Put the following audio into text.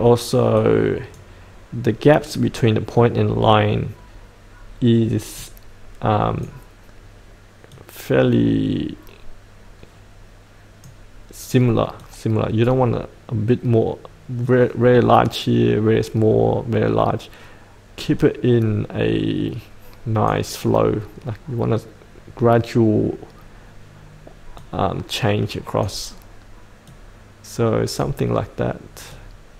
Also, the gaps between the point and line is fairly similar. You don't want a bit more, very large here, very small, very large. Keep it in a nice flow. Like you want a gradual change across. So something like that.